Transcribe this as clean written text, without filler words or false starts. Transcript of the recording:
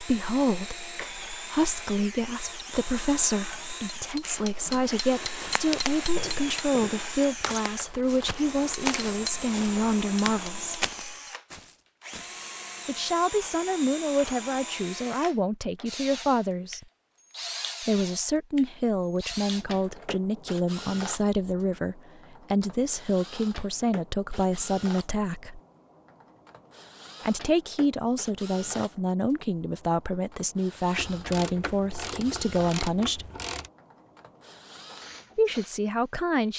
"Behold!" huskily gasped the professor, intensely excited, yet still able to control the field glass through which he was eagerly scanning yonder marvels. "It shall be sun or moon or whatever I choose, or I won't take you to your father's." There was a certain hill which men called Janiculum on the side of the river, and this hill King Porsenna took by a sudden attack. "And take heed also to thyself in thine own kingdom if thou permit this new fashion of driving forth kings to go unpunished." "You should see how kind